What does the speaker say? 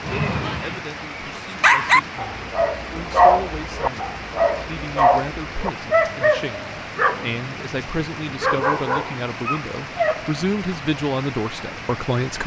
Dora evidently perceived my signature, for he stole away silently, leaving me rather put and ashamed, and, as I presently discovered on looking out of the window, resumed his vigil on the doorstep. Our client's